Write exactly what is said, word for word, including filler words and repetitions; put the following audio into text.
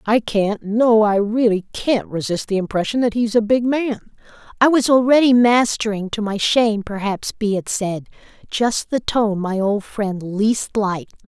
I can't, no, I really can't resist the impression that he's a big man." I was already mastering, to my shame perhaps be it said, just the tone my old friend least liked.